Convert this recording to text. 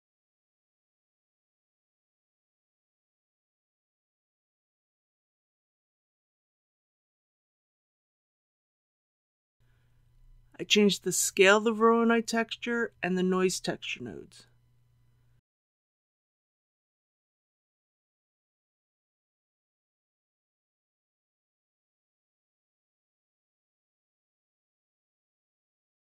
I changed the scale of the Voronoi texture and the noise texture nodes.